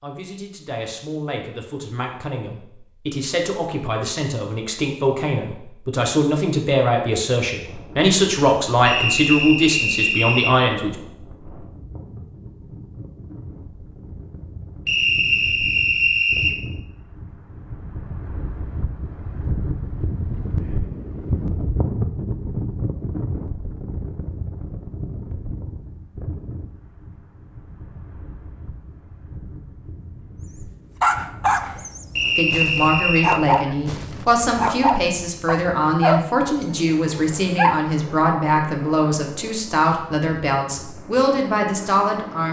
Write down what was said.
I visited today a small lake at the foot of Mount Cunningham. It is said to occupy the centre of an extinct volcano, but I saw nothing to bear out the assertion. Many such rocks lie at considerable distances beyond the islands which... Figure of Margarita Legany. While some few paces further on, the unfortunate Jew was receiving on his broad back the blows of two stout leather belts, wielded by the stolid arm